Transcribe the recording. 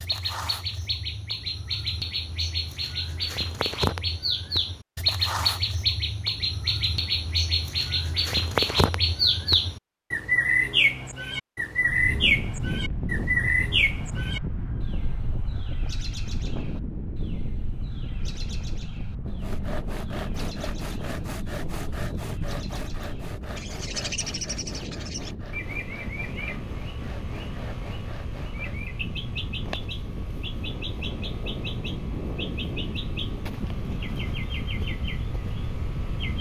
(no speech)